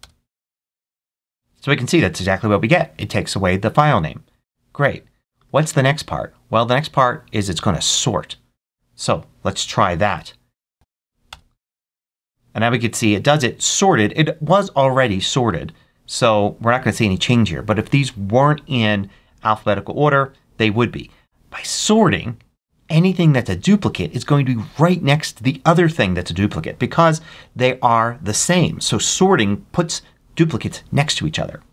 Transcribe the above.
So we can see that's exactly what we get. It takes away the file name. Great. What's the next part? Well, the next part is it's going to sort. So let's try that. And now we can see it does it sorted. It was already sorted. So we're not going to see any change here. But if these weren't in alphabetical order, they would be. By sorting, anything that's a duplicate is going to be right next to the other thing that's a duplicate because they are the same. So sorting puts duplicates next to each other.